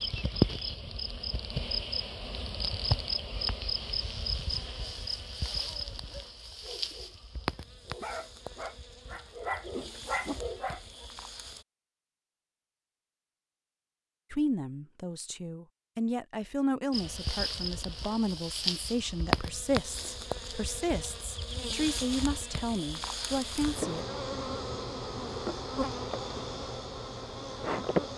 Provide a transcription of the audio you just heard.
Between them, those two, and yet I feel no illness apart from this abominable sensation that persists. Teresa, you must tell me. Do I fancy it?